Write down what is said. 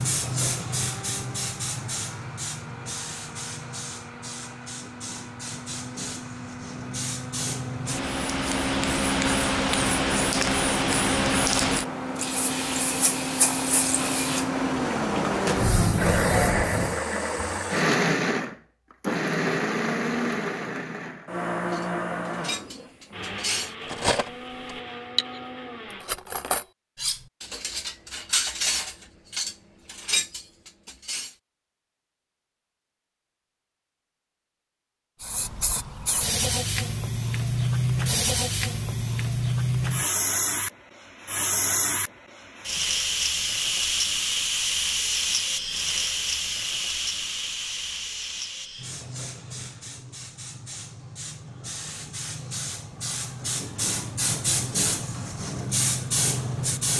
(no speech)